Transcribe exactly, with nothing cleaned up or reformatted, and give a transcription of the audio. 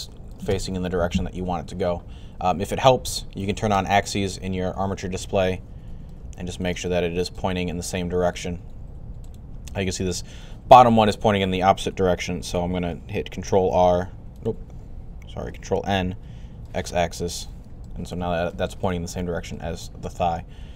facing in the direction that you want it to go. Um, if it helps, you can turn on axes in your armature display and just make sure that it is pointing in the same direction. You can see this bottom one is pointing in the opposite direction, so I'm going to hit Control R, nope, sorry, Control N, X-axis, and so now that, that's pointing in the same direction as the thigh.